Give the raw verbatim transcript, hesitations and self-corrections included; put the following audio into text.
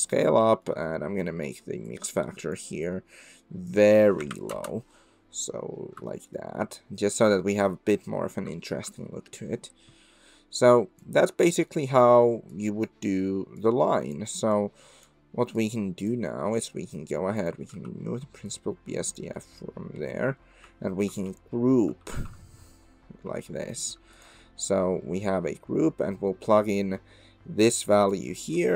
scale up, and I'm gonna make the mix factor here very low, so like that, just so that we have a bit more of an interesting look to it. So that's basically how you would do the line. So what we can do now is we can go ahead, we can remove the principal B S D F from there, and we can group like this. So we have a group, and we'll plug in this value here.